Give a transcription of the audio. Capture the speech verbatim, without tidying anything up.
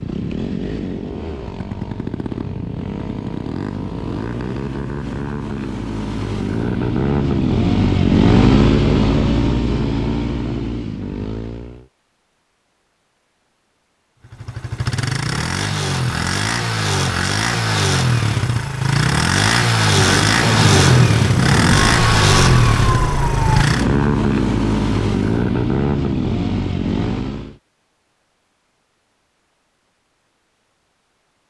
(no speech)